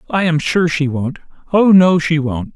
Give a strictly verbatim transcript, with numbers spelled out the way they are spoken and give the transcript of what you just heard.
I am sure she won't. Oh, no, she won't.